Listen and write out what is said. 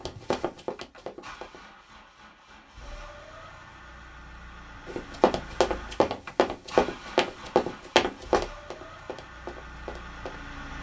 (no speech)